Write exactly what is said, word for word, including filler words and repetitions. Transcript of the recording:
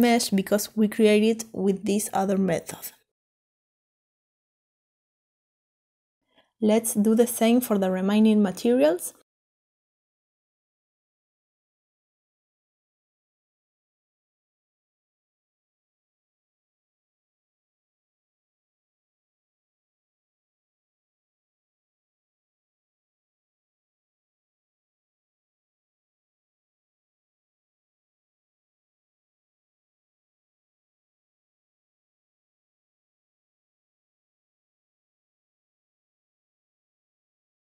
mesh because we created with this other method. Let's do the same for the remaining materials.